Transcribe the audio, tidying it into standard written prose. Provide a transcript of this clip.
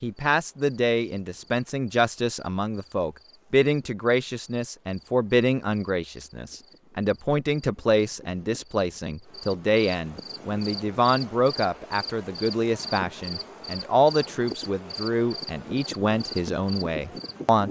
He passed the day in dispensing justice among the folk, bidding to graciousness and forbidding ungraciousness, and appointing to place and displacing, till day end, when the divan broke up after the goodliest fashion, and all the troops withdrew, and each went his own way.